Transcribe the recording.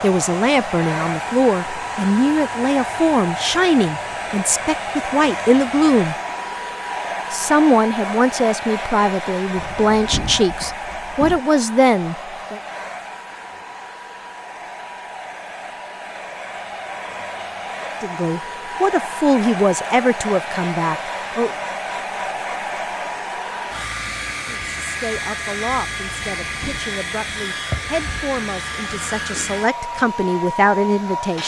There was a lamp burning on the floor, and near it lay a form, shining and specked with white in the gloom. Someone had once asked me privately with blanched cheeks what it was then what a fool he was ever to have come back, or to stay up aloft instead of pitching abruptly head foremost into such a select company without an invitation.